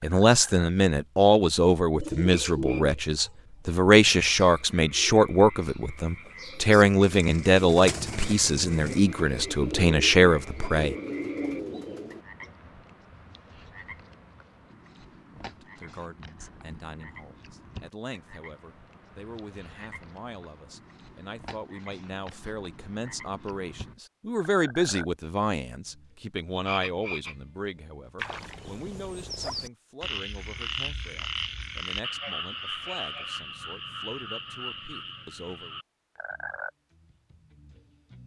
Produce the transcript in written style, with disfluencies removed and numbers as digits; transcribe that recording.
In less than a minute, all was over with the miserable wretches. The voracious sharks made short work of it with them, tearing living and dead alike to pieces in their eagerness to obtain a share of the prey. Their gardens and dining halls. At length, however, they were within half a mile of us, and I thought we might now fairly commence operations. We were very busy with the viands, keeping one eye always on the brig, however, when we noticed something fluttering over her taffrail, and the next moment a flag of some sort floated up to her peak. It was over.